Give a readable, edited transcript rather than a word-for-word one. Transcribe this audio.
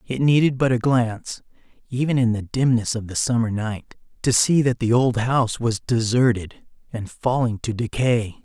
It needed but a glance, even in the dimness of the summer night, to see that the old house was deserted and falling to decay.